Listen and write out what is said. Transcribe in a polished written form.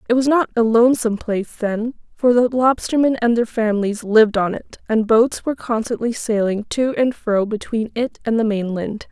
It was not a lonesome place then, for the lobstermen and their families lived on it, and boats were constantly sailing to and fro between it and the mainland.